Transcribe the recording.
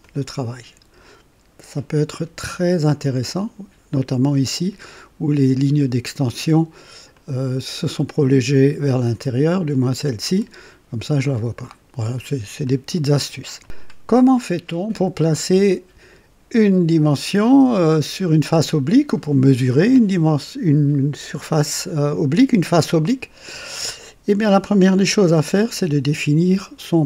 le travail. Ça peut être très intéressant, notamment ici, où les lignes d'extension se sont prolongées vers l'intérieur, du moins celle-ci, comme ça je ne la vois pas. Voilà, c'est des petites astuces. Comment fait-on pour placer une dimension sur une face oblique, ou pour mesurer une surface oblique, une face oblique? Eh bien, la première des choses à faire, c'est de définir son